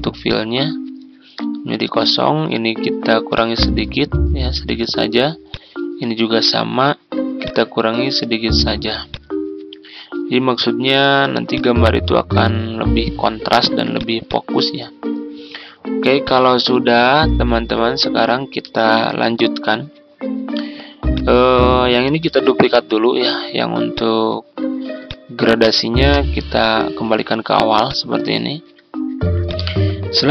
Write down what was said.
untuk fillnya menjadi kosong. Ini kita kurangi sedikit ya, sedikit saja. Ini juga sama, kita kurangi sedikit saja. Jadi maksudnya nanti gambar itu akan lebih kontras dan lebih fokus ya. Oke, kalau sudah teman-teman, sekarang kita lanjutkan. Yang ini kita duplikat dulu ya. Yang untuk gradasinya kita kembalikan ke awal seperti ini.